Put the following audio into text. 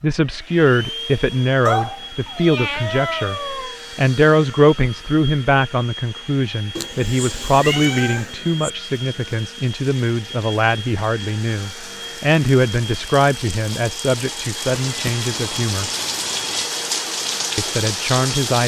This obscured, if it narrowed, the field of conjecture, and Darrow's gropings threw him back on the conclusion that he was probably reading too much significance into the moods of a lad he hardly knew, and who had been described to him as subject to sudden changes of humor that had charmed his